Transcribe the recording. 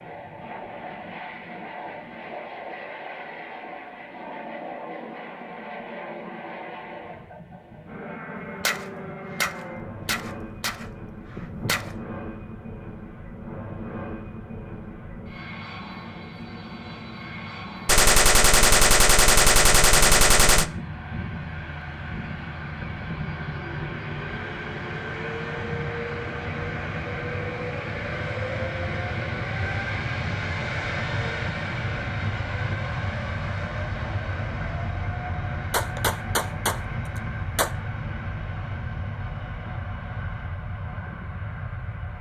(no speech)